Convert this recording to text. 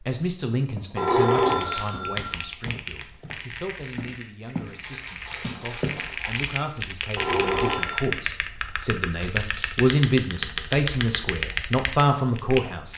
As Mr. Lincoln spent so much of his time away from Springfield, he felt that he needed a younger assistant to keep office and look after his cases in a different courts. Said the neighbour was in business, facing the square, not far from the courthouse,